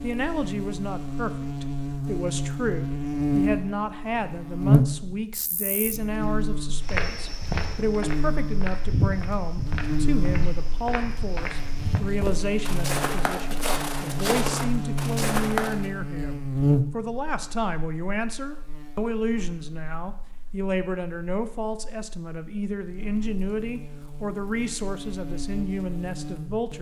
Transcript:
The analogy was not perfect. It was true. He had not had the months, weeks, days, and hours of suspense, but it was perfect enough to bring home to him with appalling force the realization of his position. The voice seemed to float in the air near him. For the last time, will you answer? No illusions now. He labored under no false estimate of either the ingenuity or the resources of this inhuman nest of vultures